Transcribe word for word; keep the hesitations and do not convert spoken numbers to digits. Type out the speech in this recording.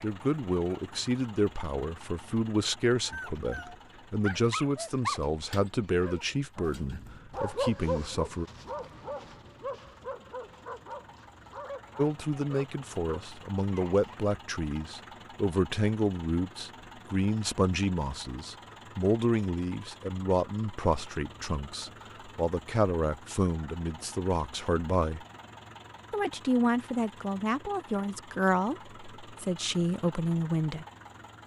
Their goodwill exceeded their power, for food was scarce in Quebec, and the Jesuits themselves had to bear the chief burden of keeping the sufferer. Trailed through the naked forest, among the wet black trees, over tangled roots, green spongy mosses, moldering leaves, and rotten prostrate trunks, while the cataract foamed amidst the rocks hard by. "How much do you want for that gold apple of yours, girl?" said she, opening a window.